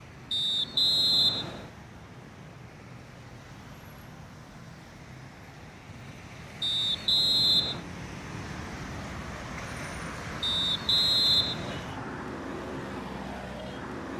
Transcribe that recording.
(no speech)